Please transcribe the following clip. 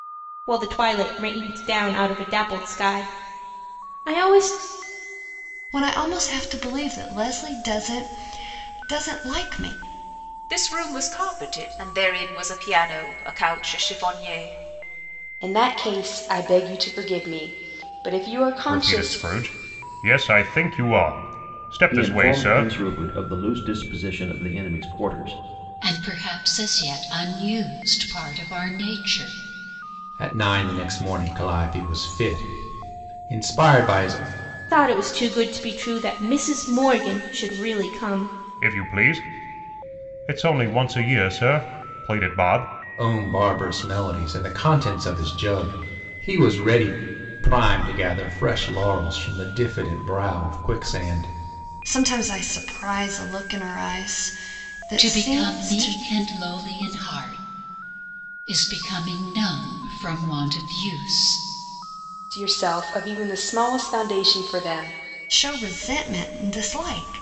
while the twilight rained down out of a dappled sky. When I almost have to believe that Leslie doesn't like me. This room was carpeted, and therein was a piano, a couch, a chiffonier. In that case, I beg you to forgive me, but if you are conscious... Repeated Scrooge. Yes, I think you are. Step this way, sir. Prince Rupert of the loose disposition of the enemy's quarters. And perhaps as yet unused part of our nature. At 9 the next morning, Calliope was fit. Inspired by his... Thought it was too good to be true that Mrs. Morgan should really come. If you please. It's only once a year, sir, pleaded Bob. Own barbarous melodies and the contents of his jug. He was ready, primed to gather fresh laurels from the diffident brow of quicksand. Sometimes I surprise a look in her eyes that to become meek and lowly in heart is becoming numb from want of use. To yourself of even the smallest foundation for them. Show resentment and dislike.